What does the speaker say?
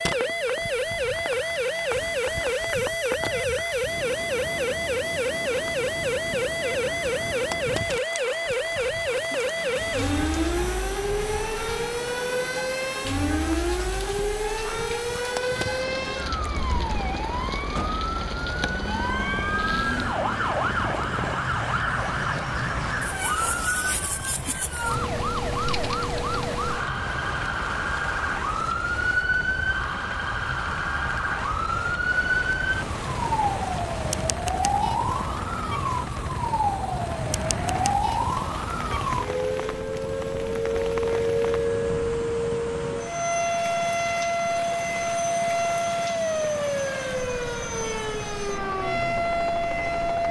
(no speech)